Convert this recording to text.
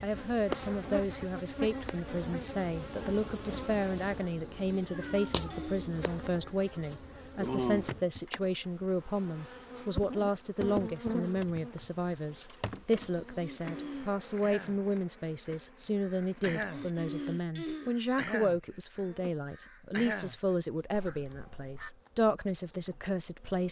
I have heard some of those who have escaped from the prisons say that the look of despair and agony that came into the faces of the prisoners on first wakening, as the sense of their situation grew upon them, was what lasted the longest in the memory of the survivors. This look, they said, passed away from the women's faces sooner than it did from those of the men. When Jacques awoke, it was full daylight, at least as full as it would ever be in that place. The darkness of this accursed place